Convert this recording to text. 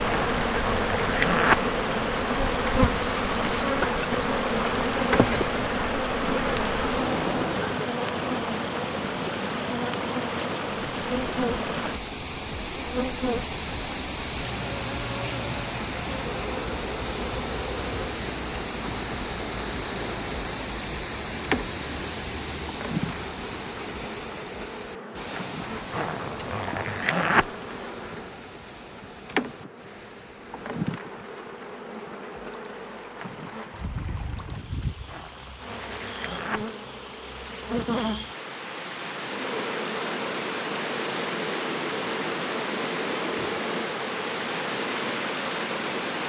(no speech)